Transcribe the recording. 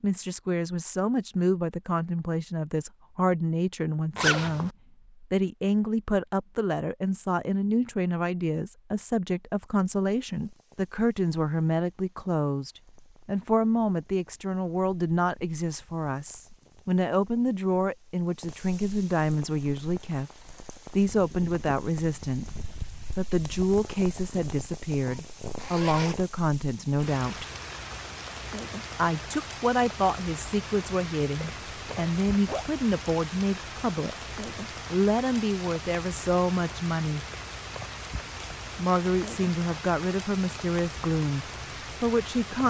Mr. Squeers was so much moved by the contemplation of this hard nature in one so young, that he angrily put up the letter and sought in a new train of ideas a subject of consolation. The curtains were hermetically closed, and for a moment the external world did not exist for us. When I opened the drawer in which the trinkets and diamonds were usually kept, these opened without resistance, but the jewel cases had disappeared, along with their contents, no doubt. I took what I thought his secrets were hidden, and then he couldn't afford to make public. Let 'em be worth ever so much money. Marguerite seemed to have got rid of her mysterious gloom, for which she